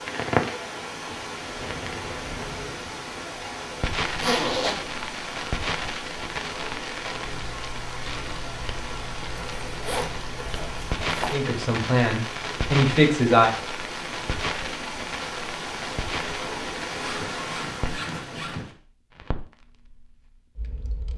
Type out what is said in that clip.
Think of some plan, and he fixed his eye.